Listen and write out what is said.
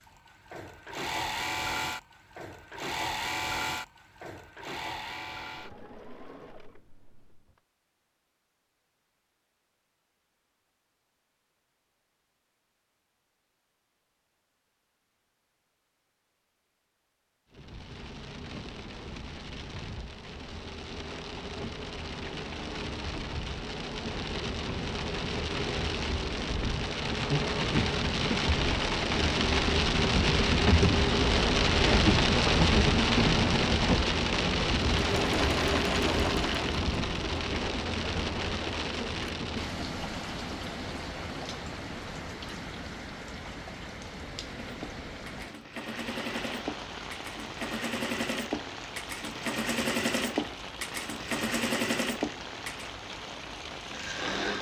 (no speech)